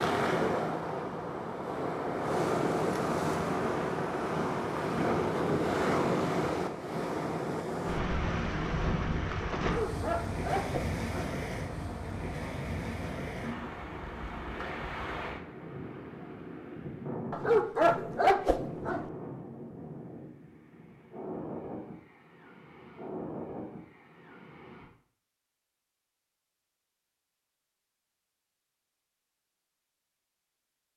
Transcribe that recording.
(no speech)